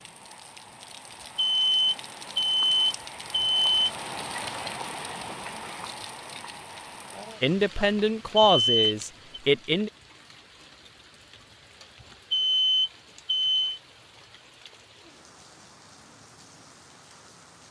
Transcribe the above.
Independent clauses.